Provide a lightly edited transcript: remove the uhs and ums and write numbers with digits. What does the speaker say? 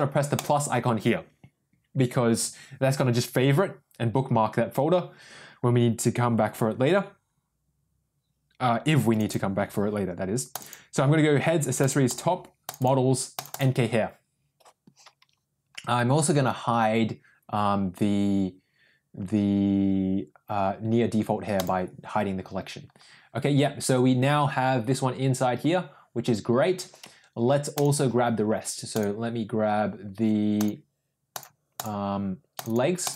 to press the plus icon here because that's going to just favorite and bookmark that folder when we need to come back for it later. If we need to come back for it later, that is. So I'm going to go heads, accessories, top, models, NK hair. I'm also going to hide the near default hair by hiding the collection. Okay, yeah, so we now have this one inside here, which is great. Let's also grab the rest. So let me grab the legs.